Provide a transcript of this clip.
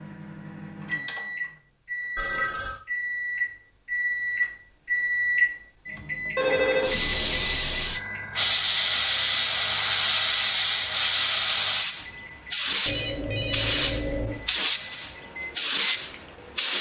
(no speech)